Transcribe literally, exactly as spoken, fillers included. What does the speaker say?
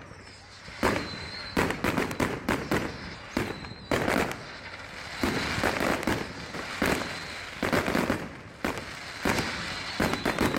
(no speech)